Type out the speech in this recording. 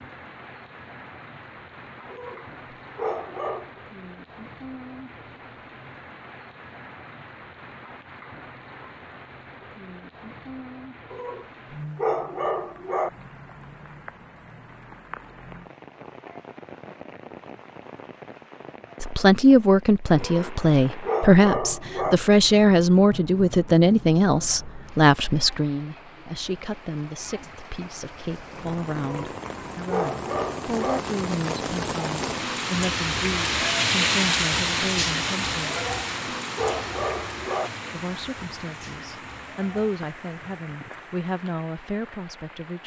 Mm. Plenty of work and plenty of play. Perhaps the fresh air has more to do with it than anything else, laughed Miss Green, as she cut them the 6th piece of cake all around. For what will news people and let them breathe contentment of a raid in the country? Of our circumstances, and those, I thank heaven, we have now a fair prospect of retrieving.